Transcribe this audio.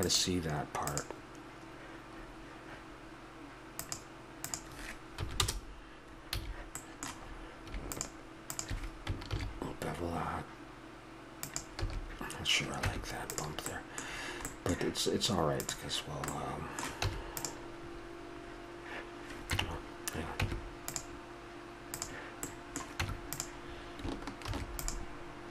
to see that part. Bevel that. I'm not sure I like that bump there, but it's all right because